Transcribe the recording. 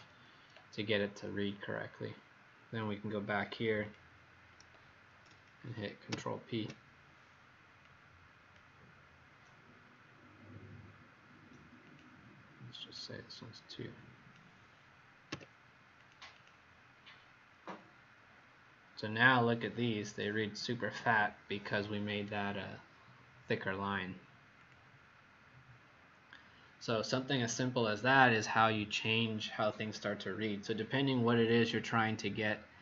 to get it to read correctly. Then we can go back here and hit Control P. Let's just say this one's 2. So now look at these, they read super fat because we made that a thicker line. So something as simple as that is how you change how things start to read. So depending what it is you're trying to get